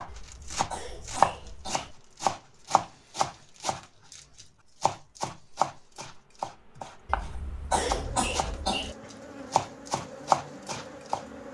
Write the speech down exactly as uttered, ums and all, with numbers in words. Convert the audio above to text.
(no speech)